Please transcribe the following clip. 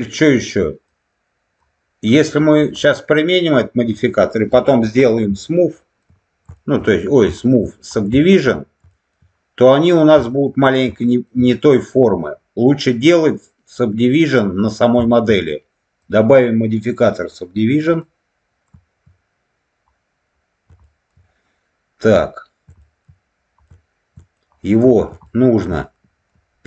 Что еще? Если мы сейчас применим этот модификатор и потом сделаем smooth, ну то есть, smooth subdivision, то они у нас будут маленько не той формы. Лучше делать subdivision на самой модели. Добавим модификатор subdivision. Так. Его нужно